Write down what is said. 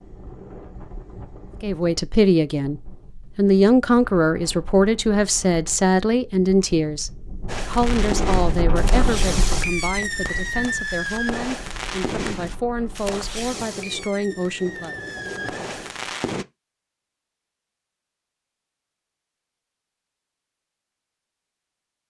gave way to pity again, and the young conqueror is reported to have said sadly and in tears, "Hollanders all, they were ever ready to combine for the defense of their homeland, and threatened by foreign foes or by the destroying ocean flood."